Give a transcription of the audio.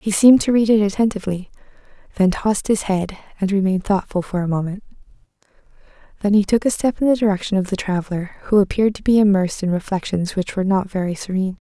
He seemed to read it attentively, then tossed his head and remained thoughtful for a moment. Then he took a step in the direction of the traveler, who appeared to be immersed in reflections which were not very serene.